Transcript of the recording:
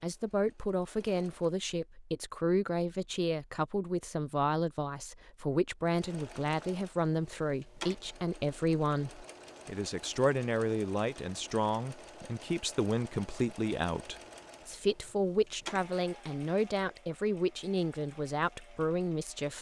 As the boat put off again for the ship, its crew gave a cheer coupled with some vile advice, for which Brandon would gladly have run them through, each and every one. It is extraordinarily light and strong, and keeps the wind completely out. It's fit for witch travelling, and no doubt every witch in England was out brewing mischief.